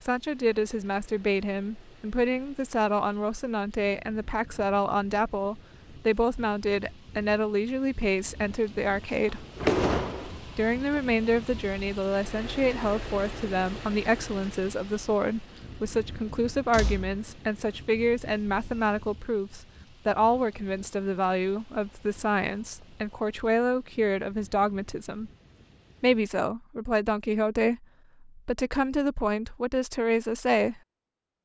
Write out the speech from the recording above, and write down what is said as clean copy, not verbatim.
Sancho did as his master bade him, and putting the saddle on Rocinante and the pack saddle on Dapple, they both mounted, and at a leisurely pace entered the arcade. During the remainder of the journey the licentiate held forth to them on the excellences of the sword, with such conclusive arguments, and such figures and mathematical proofs, that all were convinced of the value of the science, and Corchuelo cured of his dogmatism. "Maybe so," replied Don Quixote; "but to come to the point, what does Teresa say?"